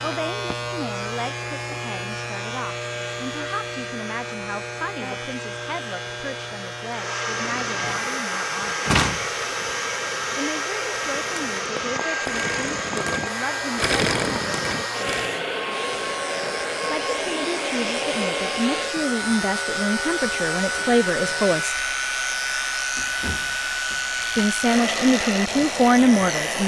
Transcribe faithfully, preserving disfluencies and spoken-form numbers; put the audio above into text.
Obeying this command, the leg took the head and started off. And perhaps you can imagine how funny the prince's head looked perched on his legs, with neither body nor arms. When they heard this joyful news, they gave their prince wings too, and loved him better than ever. Like Trinity chooses to make it, the mixture is eaten best at room temperature when its flavor is fullest. Being sandwiched in between two foreign immortals.